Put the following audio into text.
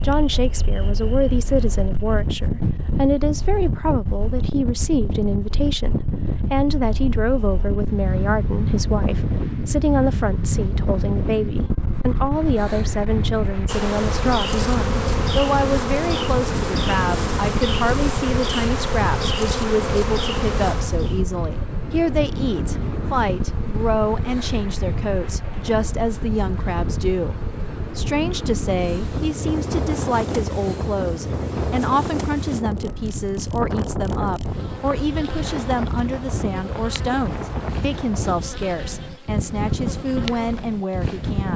John Shakespeare was a worthy citizen of Warwickshire, and it is very probable that he received an invitation, and that he drove over with Mary Arden, his wife, sitting on the front seat holding the baby, and all the other 7 children sitting on the straw behind. Though I was very close to the crab, I could hardly see the tiny scraps which he was able to pick up so easily. Here they eat, fight, grow, and change their coats, just as the young crabs do. Strange to say, he seems to dislike his old clothes, and often crunches them to pieces or eats them up, or even pushes them under the sand or stones, make himself scarce, and snatch his food when and where he can.